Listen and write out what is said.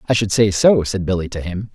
"I should say so," said Billy to him.